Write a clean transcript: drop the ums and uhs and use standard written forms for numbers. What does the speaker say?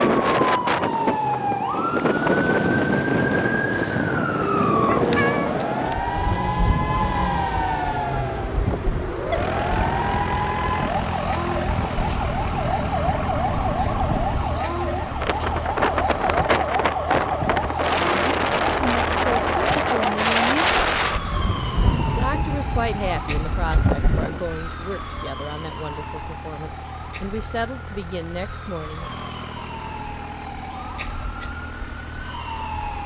Next question for Jamie, Amy. The actor was quite happy in the prospect of our going to work together on that wonderful performance, and we settled to begin next morning.